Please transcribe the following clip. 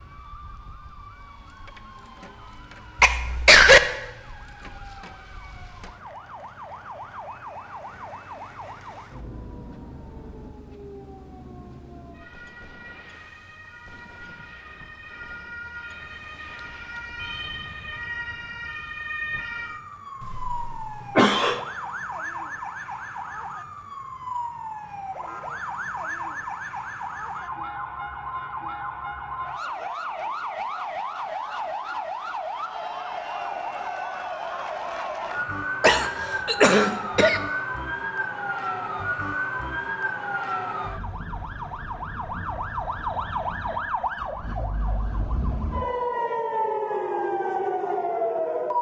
(no speech)